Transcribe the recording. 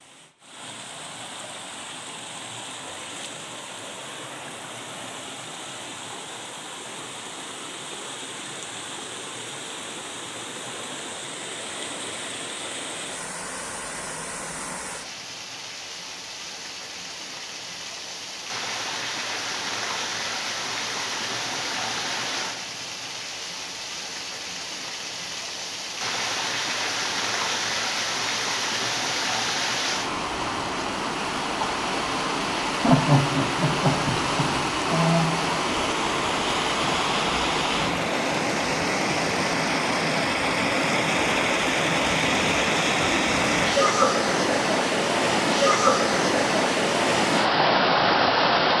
(no speech)